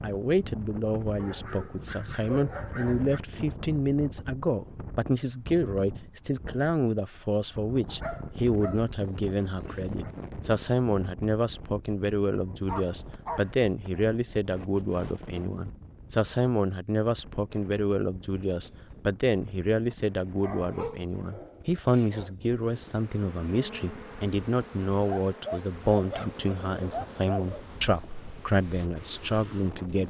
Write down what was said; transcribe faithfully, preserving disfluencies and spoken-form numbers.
I waited below while you spoke with Sir Simon, and you left fifteen minutes ago. But Missus Gilroy still clung with a force for which he would not have given her credit. Sir Simon had never spoken very well of Julius, but then he rarely said a good word of anyone. Sir Simon had never spoken very well of Julius, but then he rarely said a good word of anyone. He found Missus Gilroy something of a mystery, and did not know what was the bond between her and Sir Simon. Trap, cried Bernard, struggling to get